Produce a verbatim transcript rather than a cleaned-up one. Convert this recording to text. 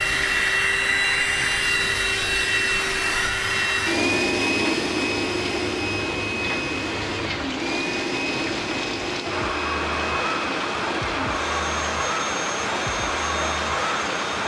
(no speech)